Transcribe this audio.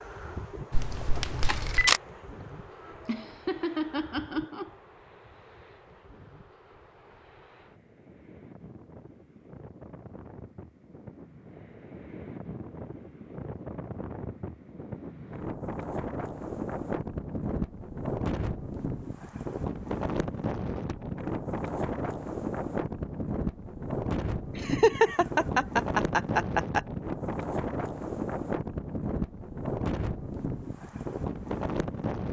(no speech)